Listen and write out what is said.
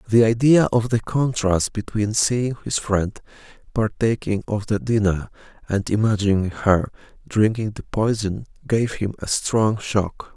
The idea of the contrast between seeing his friend partaking of the dinner and imagining her drinking the poison gave him a strong shock.